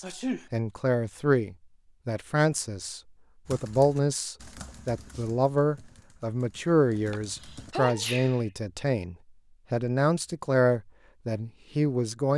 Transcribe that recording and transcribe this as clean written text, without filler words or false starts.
In Claire 3, that Frances, with a boldness that the lover of maturer years tries vainly to attain, had announced to Claire that he was going